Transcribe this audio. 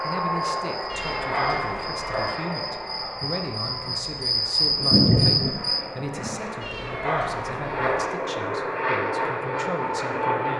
An ebony stick topped with ivory has to be humoured. Already I am considering a silk-lined cape, and it is settled that my blouse is to have wax stitchings, birds can control its own